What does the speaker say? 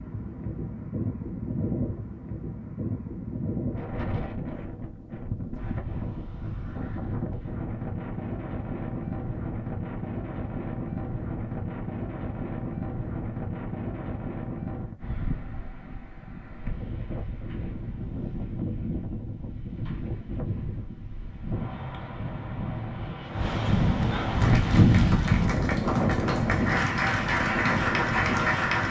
(no speech)